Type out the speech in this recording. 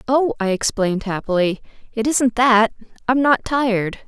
"Oh," I explained happily, "it isn't that. I'm not tired."